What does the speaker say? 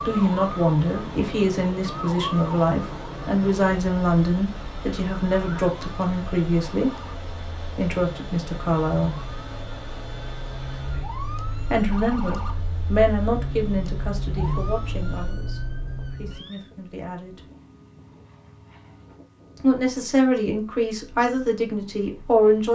Do you not wonder, if he is in this position of life, and resides in London, that you have never dropped upon him previously?" interrupted Mr. Carlyle. "And remember, men are not given into custody for watching others," he significantly added. "Not necessarily increase either the dignity or enjoyment